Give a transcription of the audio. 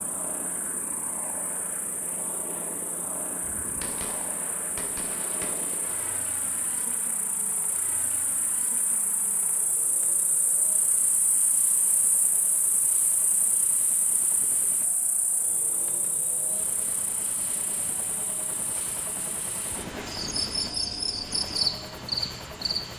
(no speech)